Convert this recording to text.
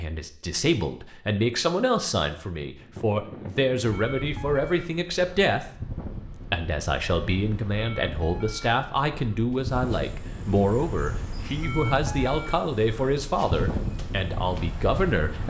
and it's disabled, and make someone else sign for me, for there's a remedy for everything except death. And as I shall be in command and hold the staff, I can do as I like. Moreover, he who has the alcalde for his father, and I'll be governor,